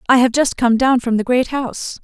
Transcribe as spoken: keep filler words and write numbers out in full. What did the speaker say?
I have just come down from the great house.